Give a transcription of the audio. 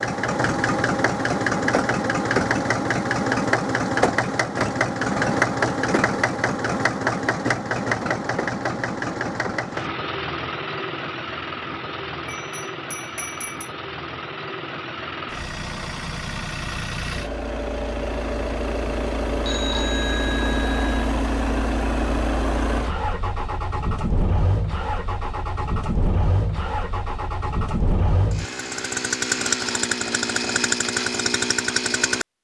(no speech)